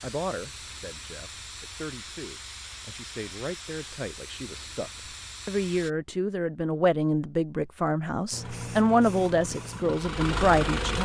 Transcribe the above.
"I bought her," said Jeff, "at 32, and she stayed right there tight like she was stuck." Every year or two there had been a wedding in the big brick farmhouse, and one of old Essex girls had been the bride each time.